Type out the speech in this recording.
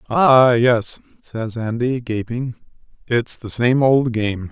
"Ah, yes," says Andy, gaping. "It's the same old game."